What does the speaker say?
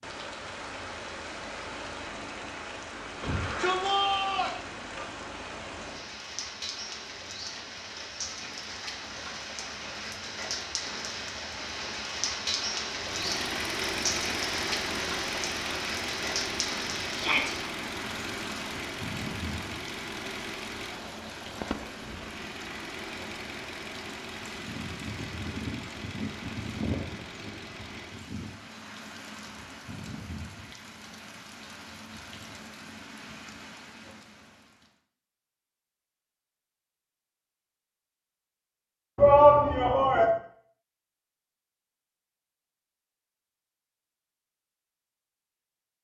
(no speech)